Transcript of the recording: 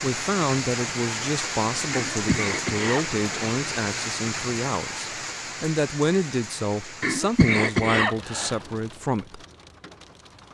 We found that it was just possible for the Earth to rotate on its axis in 3 hours, and that when it did so, something was liable to separate from it.